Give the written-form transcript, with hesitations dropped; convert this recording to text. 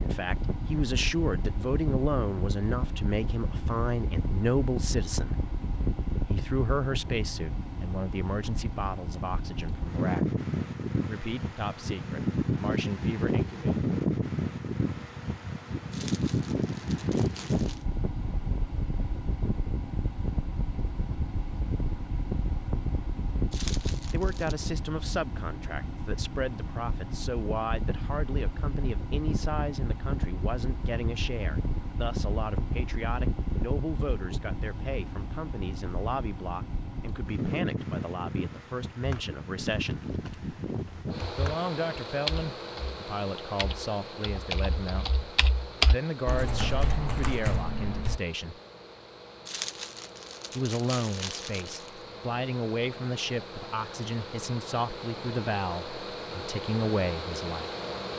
In fact, he was assured that voting alone was enough to make him a fine and noble citizen. He threw her spacesuit and one of the emergency bottles of oxygen from the rack. Repeat, top secret. Martian fever incubator. They worked out a system of subcontracts that spread the profits so wide that hardly a company of any size in the country wasn't getting a share. Thus, a lot of patriotic, noble voters got their pay from companies in the lobby block and could be panicked by the lobby at the first mention of recession. "So long, Dr. Feldman," the pilot called softly as they led him out. Then the guards shoved him through the airlock into the station. He was alone in space, gliding away from the ship with oxygen hissing softly through the valve and ticking away his life.